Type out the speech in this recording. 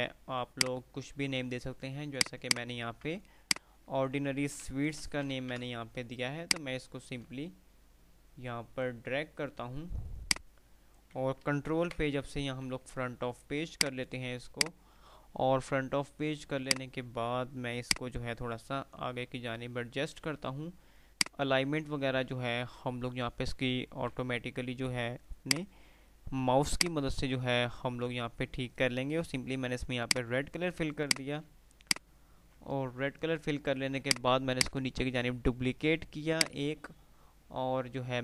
आप लोग कुछ भी नेम दे सकते हैं, जैसा कि मैंने यहाँ पे ऑर्डिनरी स्वीट्स का नेम मैंने यहाँ पे दिया है। तो मैं इसको सिंपली यहाँ पर ड्रैग करता हूँ और कंट्रोल पे जब से यहाँ हम लोग फ्रंट ऑफ पेज कर लेते हैं इसको, और फ्रंट ऑफ पेज कर लेने के बाद मैं इसको जो है थोड़ा सा आगे की जानिब एडजस्ट करता हूँ। अलाइनमेंट वगैरह जो है हम लोग यहाँ पे इसकी ऑटोमेटिकली जो है अपने माउस की मदद से जो है हम लोग यहाँ पे ठीक कर लेंगे। और सिंपली मैंने इसमें यहाँ पे रेड कलर फिल कर दिया, और रेड कलर फिल कर लेने के बाद मैंने इसको नीचे की जानिब डुप्लीकेट किया एक, और जो है